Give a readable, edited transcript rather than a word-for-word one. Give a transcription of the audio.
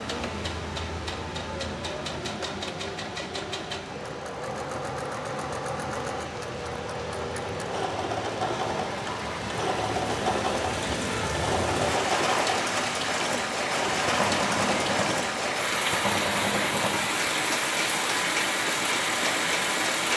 (no speech)